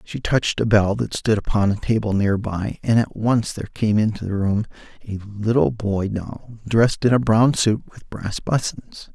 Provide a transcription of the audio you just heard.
She touched a bell that stood upon a table nearby, and at once there came into the room a little boy doll, dressed in a brown suit with brass buttons.